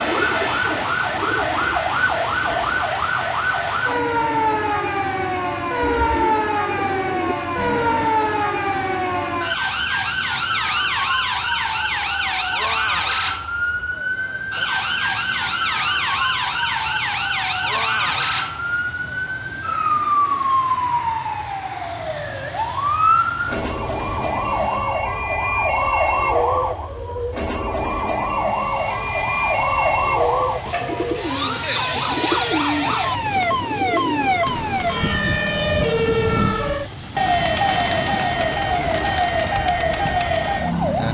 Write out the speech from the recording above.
(no speech)